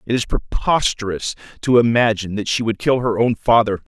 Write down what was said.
It is preposterous to imagine that she would kill her own father.